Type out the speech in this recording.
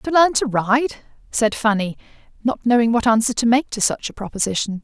"To learn to ride?" said Fanny, not knowing what answer to make to such a proposition.